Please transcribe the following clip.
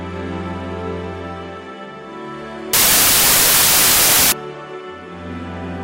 (no speech)